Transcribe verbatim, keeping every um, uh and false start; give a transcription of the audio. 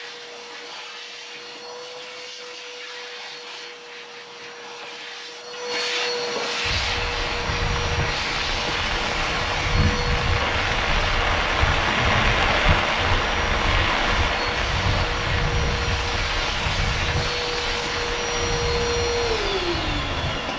(no speech)